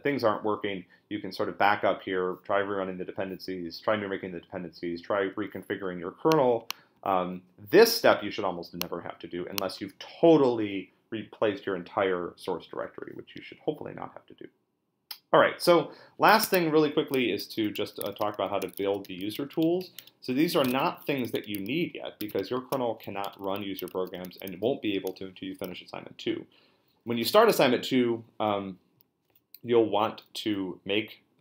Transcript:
things aren't working, you can sort of back up here, try rerunning the dependencies, try remaking the dependencies, try reconfiguring your kernel. This step you should almost never have to do unless you've totally replaced your entire source directory, which you should hopefully not have to do. All right, so last thing really quickly is to just talk about how to build the user tools. So these are not things that you need yet because your kernel cannot run user programs and won't be able to until you finish assignment 2. When you start assignment 2, you'll want to make